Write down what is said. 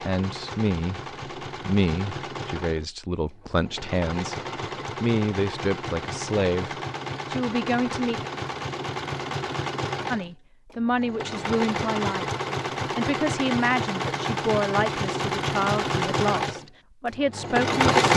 And me, she raised little clenched hands. Me, they stripped like a slave. She will be going to meet money, the money which has ruined my life. And because he imagined that she bore a likeness to the child he had lost, but he had spoken with a